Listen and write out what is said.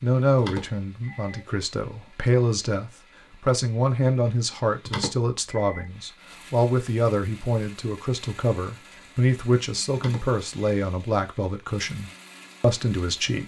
"No, no," returned Monte Cristo, pale as death, pressing one hand on his heart to still its throbbings, while with the other he pointed to a crystal cover, beneath which a silken purse lay on a black velvet cushion, thrust into his cheek.